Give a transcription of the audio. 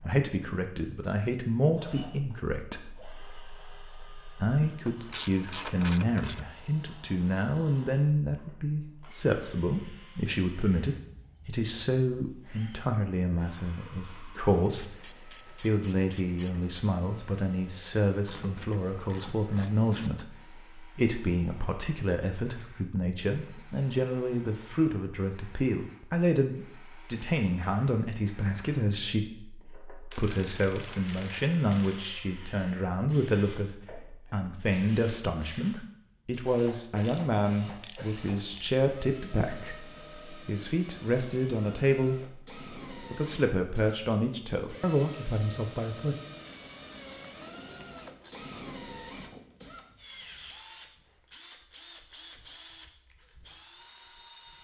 I hate to be corrected, but I hate more to be incorrect. I could give Canary a hint or two now, and then that would be serviceable, if she would permit it. It is so entirely a matter of course. The old lady only smiles, but any service from Flora calls forth an acknowledgement. It being a particular effort of good nature, and generally the fruit of a direct appeal. I laid a detaining hand on Etty's basket as she put herself in motion, on which she turned round with a look of unfeigned astonishment. It was a young man with his chair tipped back. His feet rested on a table with a slipper perched on each toe. Argo occupied himself by a foot.